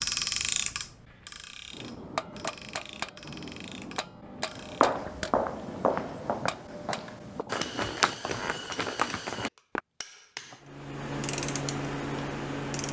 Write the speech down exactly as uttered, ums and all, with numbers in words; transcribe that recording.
(no speech)